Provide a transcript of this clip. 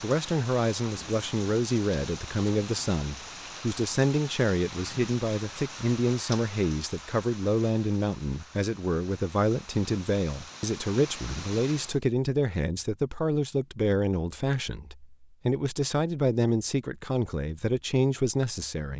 The western horizon was blushing rosy red at the coming of the sun, whose descending chariot was hidden by the thick Indian summer haze that covered lowland and mountain, as it were, with a violet-tinted veil. As it to Richmond, the ladies took it into their heads that the parlors looked bare and old-fashioned, and it was decided by them in secret conclave that a change was necessary.